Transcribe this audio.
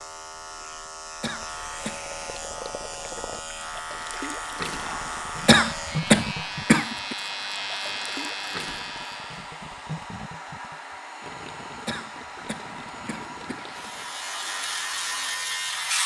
(no speech)